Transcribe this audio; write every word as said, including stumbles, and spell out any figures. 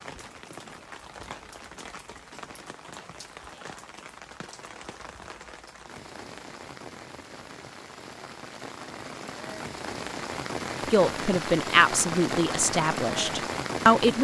Guilt could have been absolutely established. Now, it